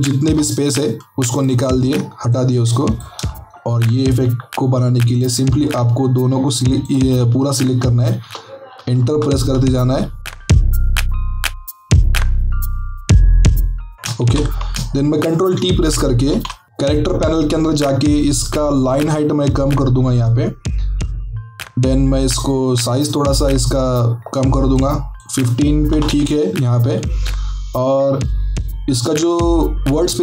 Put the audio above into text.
जितने भी स्पेस है उसको निकाल दिए, हटा दिए उसको। और ये इफेक्ट को बनाने के लिए सिंपली आपको दोनों को पूरा सिलेक्ट करना है, एंटर प्रेस करते जाना है। ओके, देन मैं कंट्रोल टी प्रेस करके कैरेक्टर पैनल के अंदर जाके इसका लाइन हाइट मैं कम कर दूंगा यहाँ पे। देन मैं इसको साइज थोड़ा सा इसका कम कर दूंगा, 15 पे ठीक है यहाँ पे। और इसका जो वर्ड